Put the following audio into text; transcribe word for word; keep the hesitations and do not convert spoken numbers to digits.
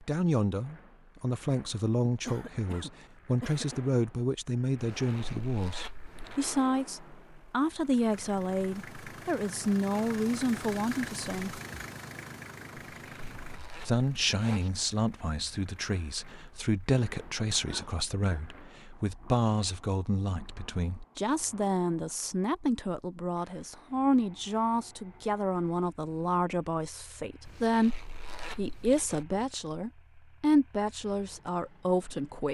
Down yonder, on the flanks of the long chalk hills, one traces the road by which they made their journey to the wars. Besides, after the eggs are laid, there is no reason for wanting to swim. Sun shining slantwise through the trees, through delicate traceries across the road, with bars of golden light between. Just then the snapping turtle brought his horny jaws together on one of the larger boy's feet. Then, he is a bachelor, and bachelors are often quick.